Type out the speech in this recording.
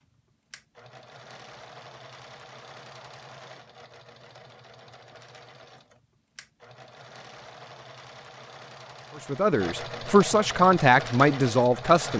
With others, for such contact might dissolve custom.